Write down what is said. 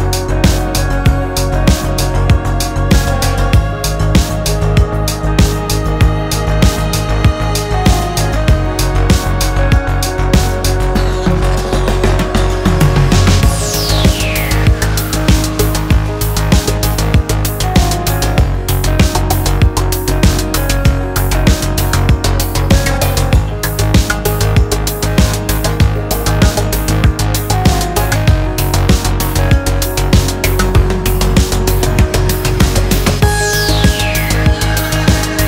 (no speech)